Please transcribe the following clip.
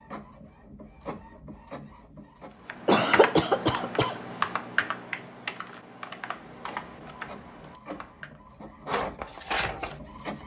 (no speech)